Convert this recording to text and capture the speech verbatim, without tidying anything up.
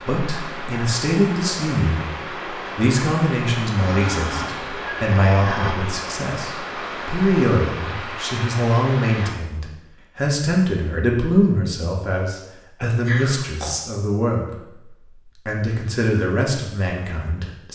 But in a state of disunion, these combinations might exist, and may operate with success. Periodically, she has long maintained, has tempted her to plume herself as, as the mistress of the world, and to consider the rest of mankind